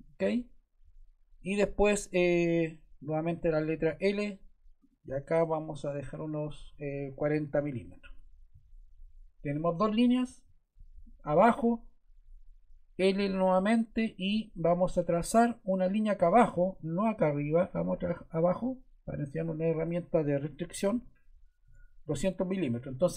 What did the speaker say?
ok, y después nuevamente la letra L, y acá vamos a dejar unos 40 milímetros. Tenemos dos líneas abajo, L nuevamente, y vamos a trazar una línea acá abajo, no acá arriba, vamos a abajo para enseñar una herramienta de restricción, 200 milímetros. Entonces